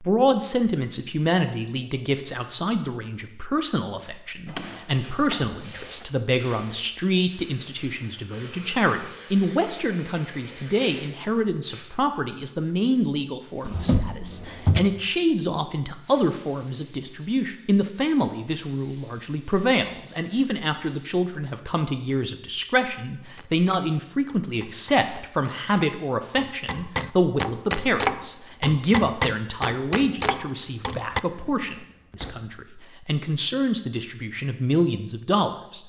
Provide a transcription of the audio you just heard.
Broad sentiments of humanity lead to gifts outside the range of personal affection and personal interest, to the beggar on the street, to institutions devoted to charity. In Western countries today, inheritance of property is the main legal form of status, and it shades off into other forms of distribution. In the family, this rule largely prevails, and even after the children have come to years of discretion, they not infrequently accept, from habit or affection, the will of the parents, and give up their entire wages to receive back a portion of this country, and concerns the distribution of millions of dollars.